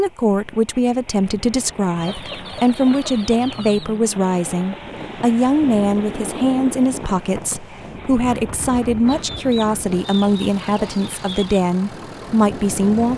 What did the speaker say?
The court which we have attempted to describe, and from which a damp vapor was rising, a young man with his hands in his pockets, who had excited much curiosity among the inhabitants of the den, might be seen walking.